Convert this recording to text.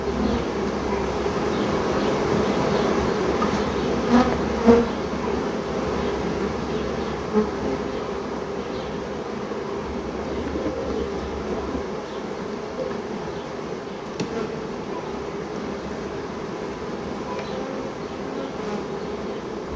(no speech)